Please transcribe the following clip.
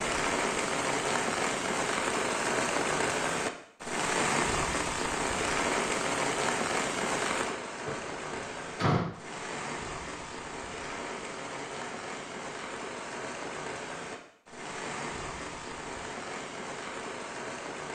(no speech)